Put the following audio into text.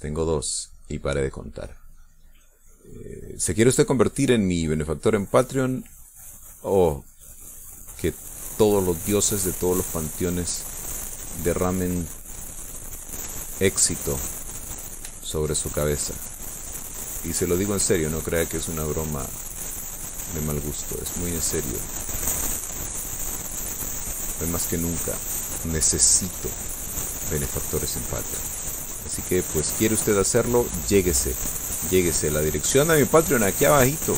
Tengo 2 y paré de contar. ¿Se quiere usted convertir en mi benefactor en Patreon? O que todos los dioses de todos los panteones derramen éxito sobre su cabeza. Y se lo digo en serio, no crea que es una broma de mal gusto, es muy en serio. Hoy más que nunca necesito benefactores en Patreon. Así que pues quiere usted hacerlo, lléguese. La dirección a mi Patreon aquí abajito.